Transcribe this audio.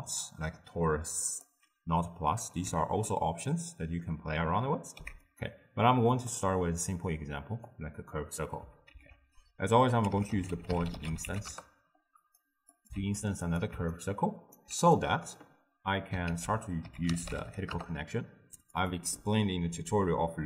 like Taurus Note Plus. These are also options that you can play around with. Okay, but I'm going to start with a simple example, like a curved circle. Okay. As always, I'm going to use the point instance to instance another curved circle so that I can start to use the helical connection. I've explained in the tutorial of